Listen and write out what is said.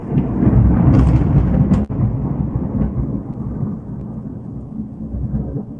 (no speech)